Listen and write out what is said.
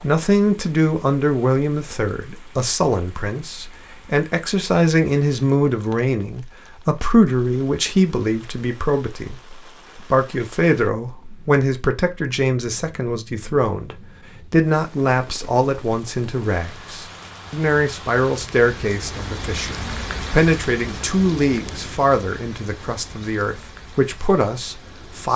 Nothing to do under William III, a sullen prince, and exercising in his mood of reigning a prudery which he believed to be probity. Barkilphedro, when his protector James II was dethroned, did not lapse all at once into rags. The ordinary spiral staircase of the fissure, penetrating 2 leagues farther into the crust of the earth, which put us